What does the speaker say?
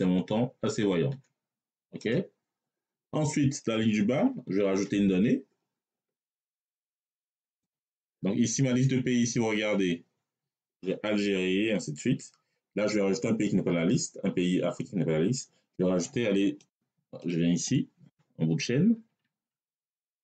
c'est un montant assez voyant. OK? Ensuite, la ligne du bas, je vais rajouter une donnée. Donc ici, ma liste de pays, si vous regardez, j'ai Algérie, et ainsi de suite. Là, je vais rajouter un pays qui n'est pas dans la liste, un pays africain qui n'est pas dans la liste. Je vais rajouter, allez, je viens ici, en bout de chaîne.